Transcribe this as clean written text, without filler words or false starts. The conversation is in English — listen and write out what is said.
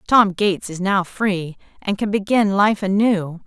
Tom Gates is now free and can begin life anew.